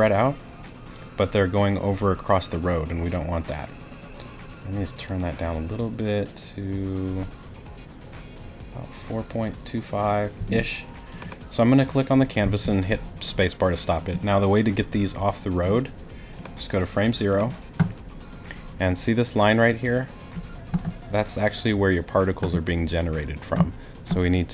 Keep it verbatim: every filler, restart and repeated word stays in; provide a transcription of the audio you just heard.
spread out, but they're going over across the road, and we don't want that. Let me just turn that down a little bit to about four point two five-ish. So I'm going to click on the canvas and hit spacebar to stop it. Now the way to get these off the road, just go to frame zero, and see this line right here? That's actually where your particles are being generated from. So we need